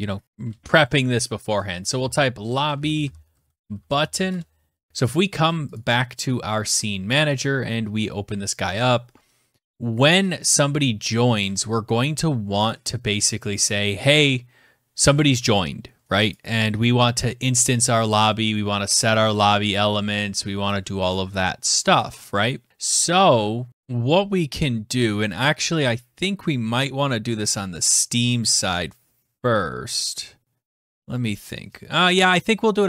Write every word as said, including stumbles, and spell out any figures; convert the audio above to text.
you know, prepping this beforehand. So we'll type lobby button. So if we come back to our scene manager and we open this guy up, when somebody joins, we're going to want to basically say, hey, somebody's joined, right? And we want to instance our lobby. We want to set our lobby elements. We want to do all of that stuff, right? So what we can do, and actually I think we might want to do this on the Steam side first. Let me think. Uh, yeah, I think we'll do it